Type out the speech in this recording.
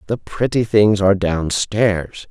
The pretty things are downstairs.